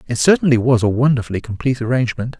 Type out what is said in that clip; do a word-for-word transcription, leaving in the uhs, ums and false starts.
It certainly was a wonderfully complete arrangement.